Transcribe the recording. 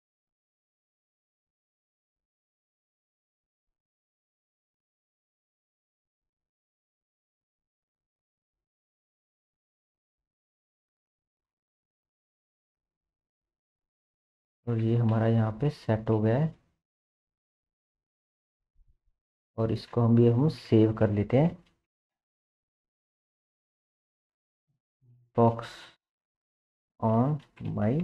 और ये हमारा यहाँ पे सेट हो गया है और इसको हम सेव कर लेते हैं। Box on my